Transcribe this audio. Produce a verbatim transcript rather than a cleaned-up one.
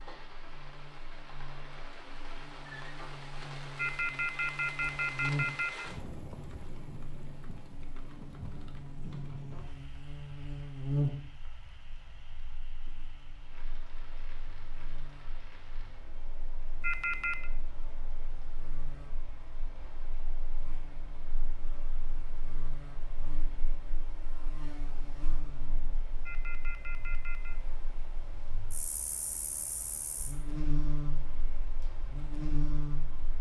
(no speech)